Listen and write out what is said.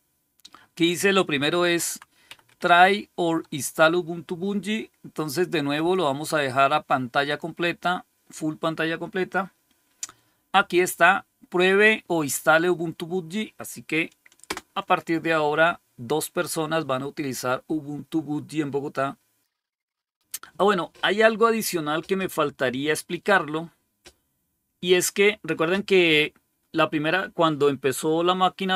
que dice, lo primero es try or install Ubuntu Bungee. Entonces de nuevo lo vamos a dejar a pantalla completa, full pantalla completa. Aquí está, pruebe o instale Ubuntu Bungee. Así que a partir de ahora 2 personas van a utilizar Ubuntu Bungee en Bogotá. Bueno, hay algo adicional que me faltaría explicarlo. Y es que recuerden que cuando empezó la máquina